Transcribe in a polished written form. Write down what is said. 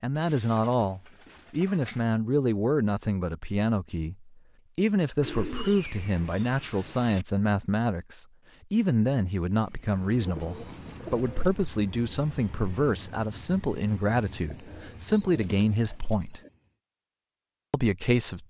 And that is not all. Even if man really were nothing but a piano key, even if this were proved to him by natural science and mathematics, even then he would not become reasonable, but would purposely do something perverse out of simple ingratitude, simply to gain his point. It will be a case of